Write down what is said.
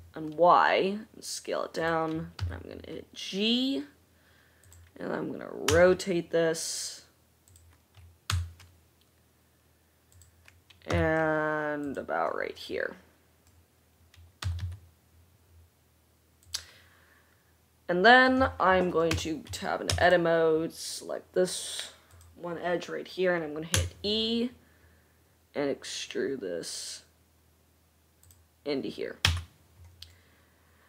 and Y, scale it down, and I'm going to hit G, and I'm going to rotate this, and about right here. And then I'm going to tab into edit mode, select this one edge right here, and I'm going to hit E and extrude this into here.